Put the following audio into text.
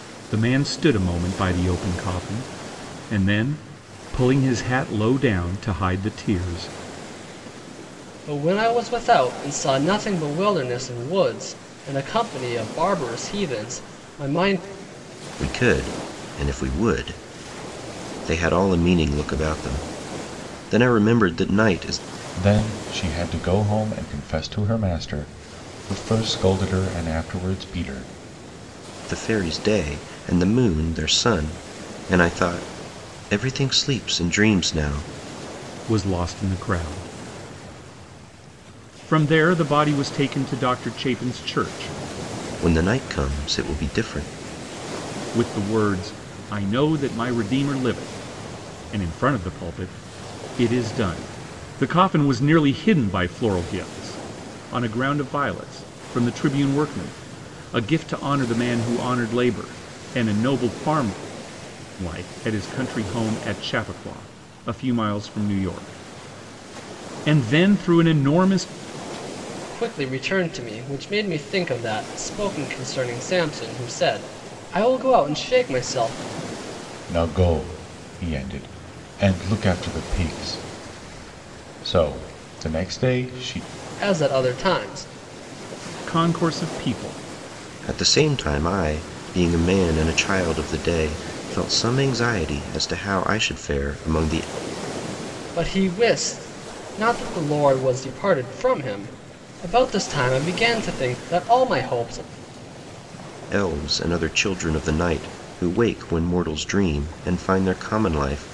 The man stood a moment by the open coffin, and then, pulling his hat low down to hide the tears, "But when I was without, and saw nothing but wilderness and woods, and a company of barbarous heathens, my mind..." We could, and if we would. They had all a meaning look about them. Then I remembered that night is... Then she had to go home and confess to her master, who first scolded her and afterwards beat her. The fairies' day, and the moon their sun, and I thought, everything sleeps and dreams now, was lost in the crowd. From there the body was taken to Dr. Chapin's church. When the night comes, it will be different. With the words, "I know that my Redeemer liveth," and in front of the pulpit, "It is done." The coffin was nearly hidden by floral gifts, on a ground of violets, from the Tribune workmen, a gift to honor the man who honored labor, and a noble farm life at his country home at Chappaqua, a few miles from New York. And then through an enormous quickly returned to me, which made me think of that spoken concerning Samson, who said, "I will go out and shake myself." "Now go," he ended, "and look after the pigs." So, the next day she... As at other times. Concourse of people. At the same time I, being a man and a child of the day, felt some anxiety as to how I should fare among the... But he wist not that the Lord was departed from him. About this time I began to think that all my hopes... Elves and other children of the night, who wake when mortals dream, and find their common life